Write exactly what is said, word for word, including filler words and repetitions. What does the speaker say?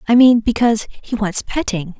I mean, because he wants petting.